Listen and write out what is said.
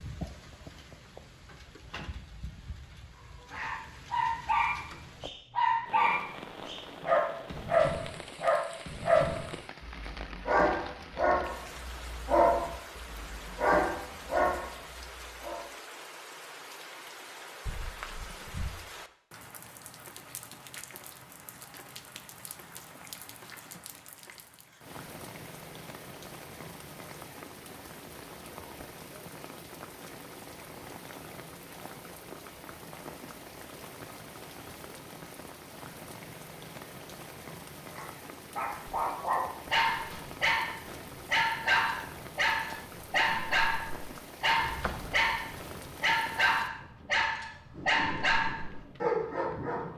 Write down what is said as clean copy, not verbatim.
(no speech)